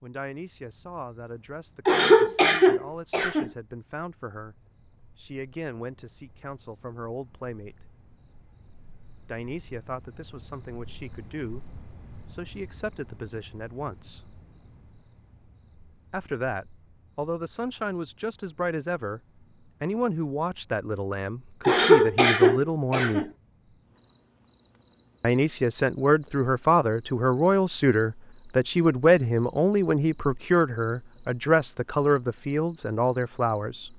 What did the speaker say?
When Dionysia saw that a dress the closest and all its fishes had been found for her, she again went to seek counsel from her old playmate. Dionysia thought that this was something which she could do, so she accepted the position at once. After that, although the sunshine was just as bright as ever, anyone who watched that little lamb could see that he was a little more meek. Dionysia sent word through her father to her royal suitor that she would wed him only when he procured her a dress the color of the fields and all their flowers.